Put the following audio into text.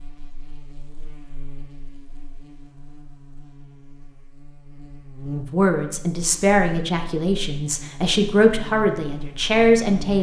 Words and despairing ejaculations as she groped hurriedly under chairs and tables.